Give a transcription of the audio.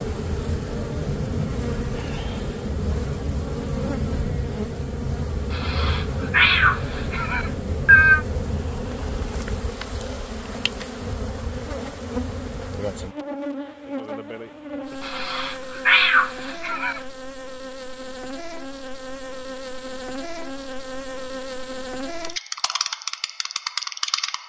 That's him. In the belly.